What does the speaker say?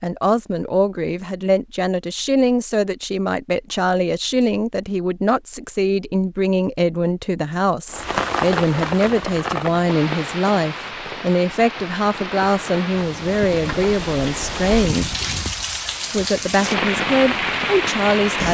and Osmond Orgreave had lent Janet a shilling so that she might bet Charlie a shilling that he would not succeed in bringing Edwin to the house. Edwin had never tasted wine in his life, and the effect of half a glass on him was very agreeable and strange. It was at the back of his head, and Charlie's hat